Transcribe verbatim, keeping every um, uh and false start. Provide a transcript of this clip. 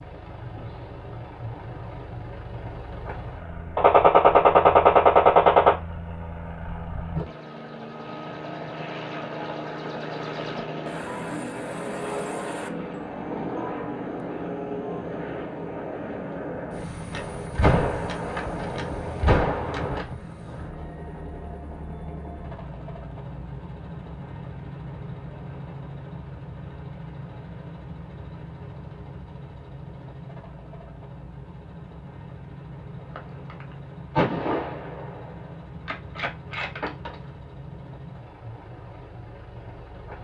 (no speech)